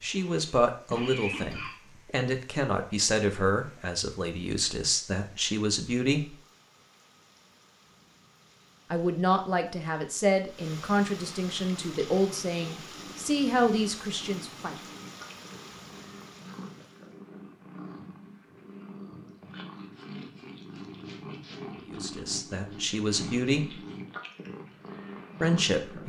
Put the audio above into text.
She was but a little thing, and it cannot be said of her, as of Lady Eustace, that she was a beauty. I would not like to have it said, in contradistinction to the old saying, "See how these Christians fight." Eustace, that she was a beauty. Friendship